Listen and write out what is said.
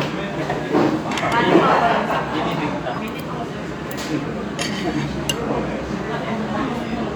(no speech)